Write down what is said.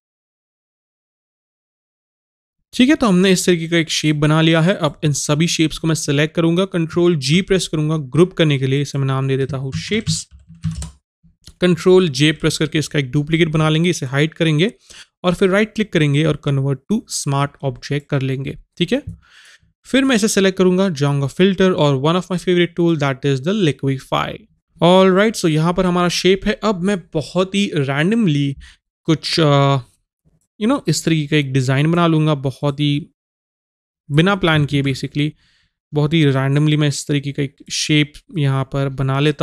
ठीक है, तो हमने इस तरीके का एक शेप बना लिया है। अब इन सभी शेप्स को मैं सिलेक्ट करूंगा, कंट्रोल G प्रेस करूंगा ग्रुप करने के लिए। इसे मैं नाम दे देता हूँ शेप्स। कंट्रोल J प्रेस करके इसका एक डुप्लीकेट बना लेंगे, इसे हाइड करेंगे और फिर राइट क्लिक करेंगे और कन्वर्ट टू स्मार्ट ऑब्जेक्ट कर लेंगे। ठीक है, फिर मैं इसे सेलेक्ट करूंगा, जाऊंगा फिल्टर और one of my favourite tool that is the liquefy. Alright, सो यहाँ पर हमारा शेप है। अब मैं बहुत ही रैंडमली कुछ इस तरीके का एक डिज़ाइन बना लूँगा, बहुत ही बिना प्लान किए, बेसिकली बहुत ही रैंडमली मैं इस तरीके का एक शेप यहाँ पर बना लेता